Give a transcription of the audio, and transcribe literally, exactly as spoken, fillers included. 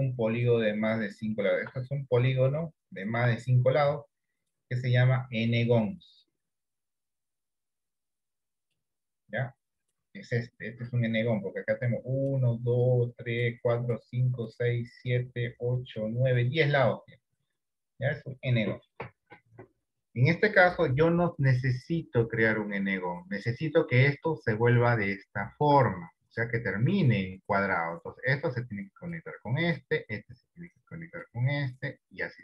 un polígono de más de cinco lados. Este es un polígono de más de cinco lados que se llama n-gons. ¿Ya? Es este, este es un n-gon, porque acá tenemos uno, dos, tres, cuatro, cinco, seis, siete, ocho, nueve, diez lados. ¿Ya? Es un n-gon. En este caso, yo no necesito crear un n-gon. Necesito que esto se vuelva de esta forma. O sea, que termine en cuadrado. Entonces, esto se tiene que conectar con este, este se tiene que conectar con este, y así.